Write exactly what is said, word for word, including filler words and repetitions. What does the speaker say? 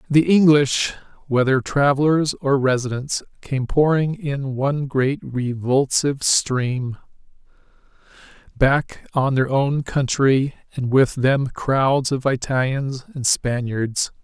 The English, whether travelers or residents, came pouring in one great revulsive stream. Back on their own country, and with them crowds of Italians and Spaniards.